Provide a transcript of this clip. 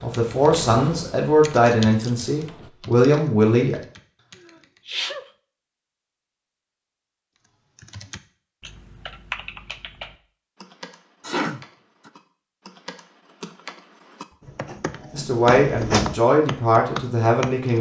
Of the 4 sons, Edward died in infancy. William, Willie... Mr. White and with joy departed to the heavenly kingdom.